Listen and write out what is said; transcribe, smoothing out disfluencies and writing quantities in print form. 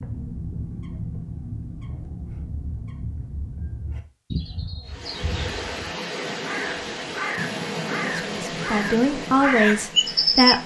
By doing always, that